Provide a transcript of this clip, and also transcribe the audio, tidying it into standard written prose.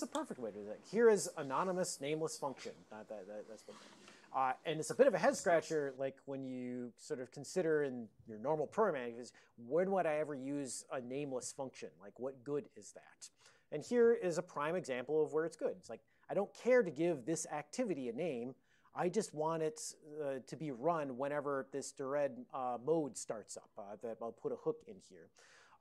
the perfect way to do it. Here is anonymous nameless function. That's what. And it's a bit of a head scratcher, like when you sort of consider in your normal programming, is when would I ever use a nameless function? Like, what good is that? And here is a prime example of where it's good. It's like, I don't care to give this activity a name. I just want it to be run whenever this Dured mode starts up. That I'll put a hook in here.